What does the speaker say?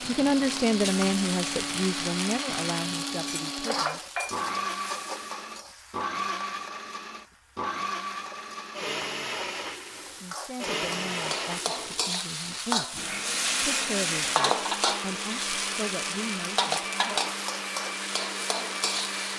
You can understand that a man who has such views will never allow himself to be perfect. Instead of the man offers to injure him anything, take care of yourself and ask for what we may have.